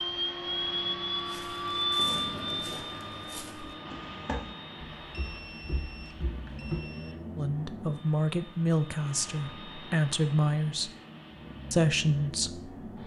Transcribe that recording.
Of Margate Milcaster, answered Myers. Sessions